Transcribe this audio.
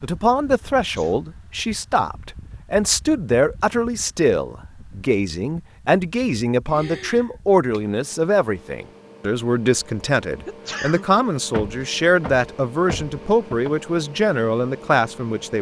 But upon the threshold she stopped, and stood there utterly still, gazing and gazing upon the trim orderliness of everything. Others were discontented, and the common soldiers shared that aversion to popery which was general in the class from which they